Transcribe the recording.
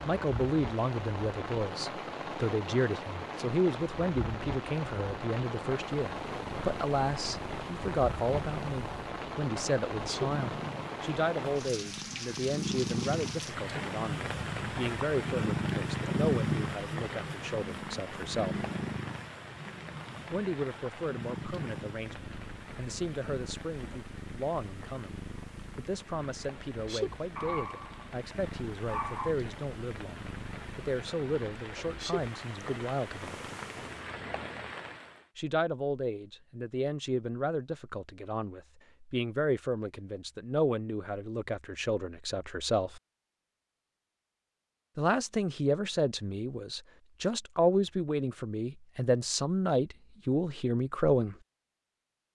Michael believed longer than the other boys, though they jeered at him, so he was with Wendy when Peter came for her at the end of the first year. But alas, he forgot all about me. Wendy said it with a smile. She died of old age, and at the end she had been rather difficult to get on with, being very firmly convinced that no one knew how to look after children except herself. Wendy would have preferred a more permanent arrangement, and it seemed to her that spring would be long in coming. But this promise sent Peter away quite gay again. I expect he was right, for fairies don't live long. But they are so little that a short time seems a good while to them. She died of old age, and at the end she had been rather difficult to get on with, being very firmly convinced that no one knew how to look after children except herself. The last thing he ever said to me was, "Just always be waiting for me, and then some night you will hear me crowing."